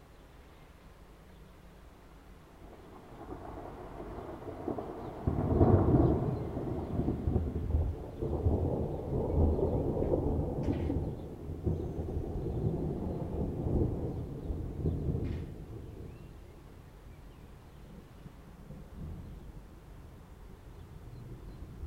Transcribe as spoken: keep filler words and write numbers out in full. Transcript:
(no speech)